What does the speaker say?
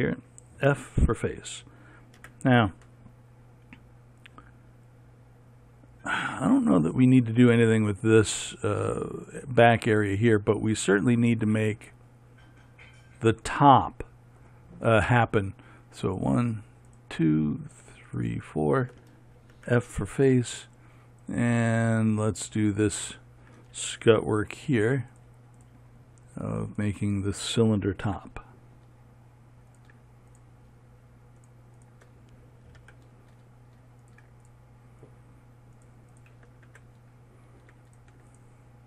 here, F for face. Now, I don't know that we need to do anything with this back area here, but we certainly need to make the top happen. So 1, 2, 3, 4, F for face, and let's do this scut work here of making the cylinder top.